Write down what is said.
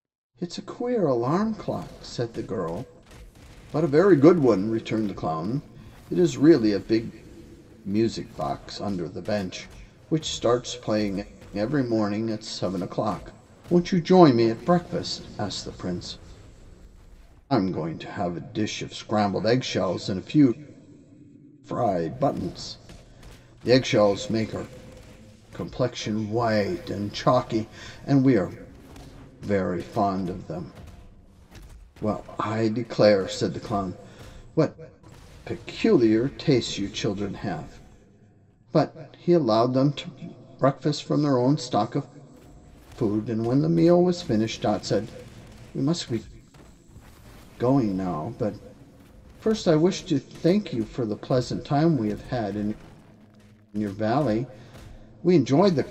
"It's a queer alarm clock," said the girl. "But a very good one," returned the Clown. "It is really a big music box under the bench, which starts playing every morning at 7 o'clock. "Won't you join me at breakfast?" asked the Prince. "I'm going to have a dish of scrambled eggshells and a few fried buttons. The eggshells make our complexion white and chalky, and we are very fond of them." "Well, I declare," said the Clown, "what peculiar tastes you children have." But he allowed them to breakfast from their own stock of food, and when the meal was finished, Dot said, "We must be going now, but first I wish to thank you for the pleasant time we have had in your valley. We enjoyed the